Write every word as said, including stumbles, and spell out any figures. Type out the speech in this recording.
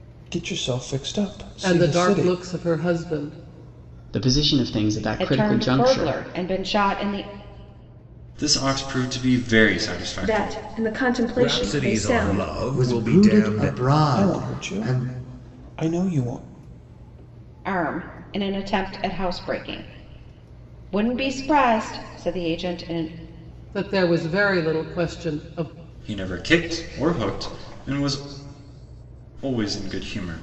Get yourself fixed up. See and the, the dark city. looks of her husband. The position of things at that critical turned juncture. Burglar and been shot in the... This ox proved to be very satisfactory. That and the contemplation Rhapsodies on love was will be damned abroad. I won't hurt you. And I know you won't. Arm in an attempt at housebreaking. Wouldn't be surprised, said the agent in... But there was very little question of... He never kicked or hooked and was always in good humor.